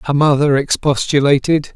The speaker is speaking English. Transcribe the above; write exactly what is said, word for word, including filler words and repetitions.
her mother expostulated.